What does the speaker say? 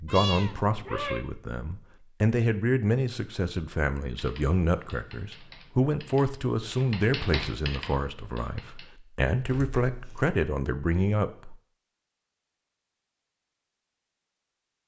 gone on prosperously with them, and they had reared many successive families of young nutcrackers, who went forth to assume their places in the forest of life, and to reflect credit on their bringing up.